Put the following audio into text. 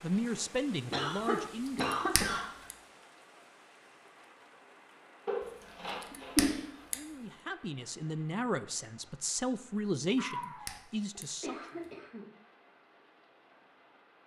The mere spending of a large income. Only happiness in the narrow sense, but self-realization is to such...